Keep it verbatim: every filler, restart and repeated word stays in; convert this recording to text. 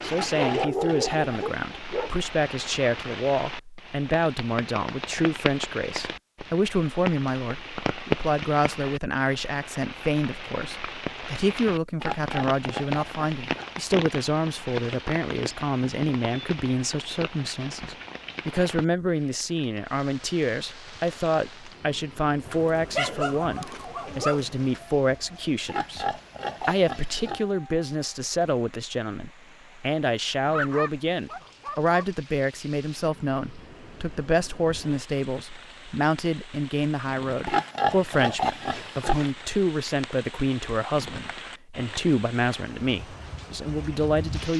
So saying, he threw his hat on the ground, pushed back his chair to the wall, and bowed to Mordaunt with true French grace. "I wish to inform you, my lord," replied Grosler with an Irish accent, feigned of course, "that if you are looking for Captain Rogers, you will not find him." He stood with his arms folded, apparently as calm as any man could be in such circumstances. Because remembering the scene at Armentières, I thought I should find four axes for one, as I was to meet four executioners. I have particular business to settle with this gentleman, and I shall and will begin. Arrived at the barracks, he made himself known, took the best horse in the stables, mounted, and gained the high road. Four Frenchmen, of whom two were sent by the Queen to her husband, and two by Mazarin to me, and will be delighted to kill you.